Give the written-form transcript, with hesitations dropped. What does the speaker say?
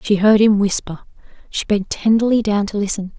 She heard him whisper. She bent tenderly down to listen.